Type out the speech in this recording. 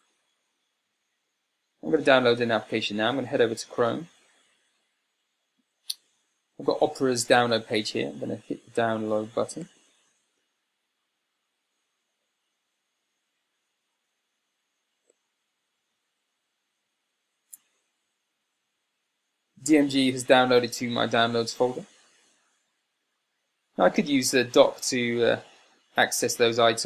I'm going to download an application now. I'm going to head over to Chrome. I've got Opera's download page here. I'm going to hit the download button. DMG has downloaded to my downloads folder. Now I could use the dock to access those items.